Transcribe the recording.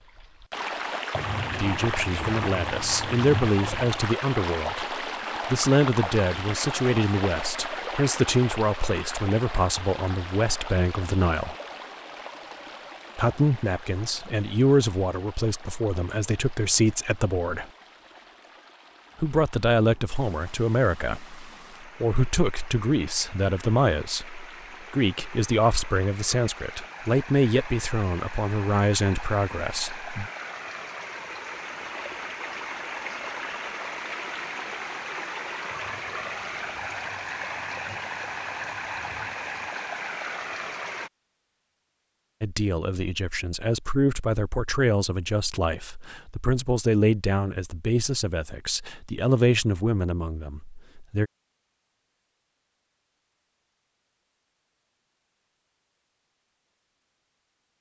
The Egyptians from Atlantis, in their belief as to the underworld. This land of the dead was situated in the west, hence the tombs were all placed, whenever possible, on the west bank of the Nile. Cotton, napkins, and ewers of water were placed before them as they took their seats at the board. Who brought the dialect of Homer to America? Or who took to Greece that of the Mayas? Greek is the offspring of the Sanskrit. Light may yet be thrown upon her rise and progress. Ideal of the Egyptians, as proved by their portrayals of a just life, the principles they laid down as the basis of ethics, the elevation of women among them, their